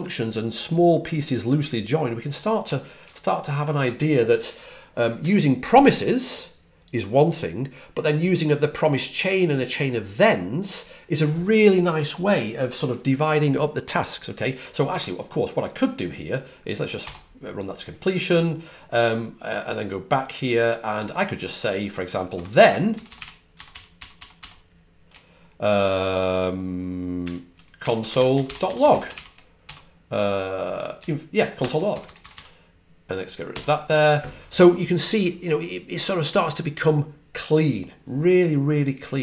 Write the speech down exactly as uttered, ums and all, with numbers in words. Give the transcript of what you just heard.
functions and small pieces loosely joined, we can start to start to have an idea that um, using promises is one thing, but then using of the promise chain and a chain of thens is a really nice way of sort of dividing up the tasks. Okay, so actually, of course, what I could do here is let's just run that to completion um, and then go back here, and I could just say, for example, then um, console.log. Uh, yeah, console.log. And let's get rid of that there. So you can see, you know, it, it sort of starts to become clean, really, really clean.